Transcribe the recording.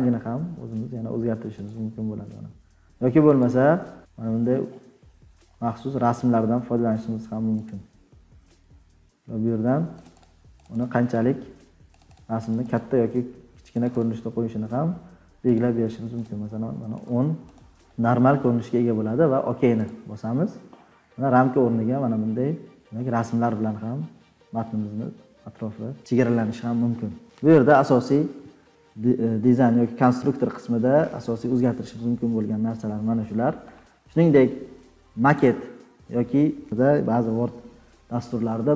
Yana ham o'zimiz yana o'zgartirishimiz mumkin bo'ladi mana. Yoki bo'lmasa, mana bunday maxsus rasmlardan foydalanishimiz ham mumkin. Bu yerdan uni qanchalik rasmni katta yoki kichkina ko'rinishda qo'yishini ham belgilab berishimiz mumkin. Masalan, mana 10 normal ko'rinishga ega bo'ladi va OK ni bosamiz. Mana ramka o'rniga mana bunday rasmlar bilan ham matnimizni atrofi chegaralanishi ham mumkin. Bu yerda asosiy dizayn yoki konstruktor qismida asosiy o'zgartirishimiz mumkin bo'lgan narsalar mana shular. Shuningdek, maket yoki ba'zi Word dasturlarida